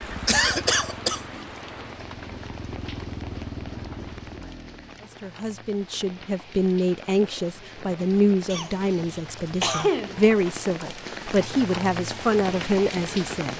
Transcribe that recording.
Her husband should have been made anxious by the news of Diamond's expedition. Very civil, but he would have his fun out of him, as he said.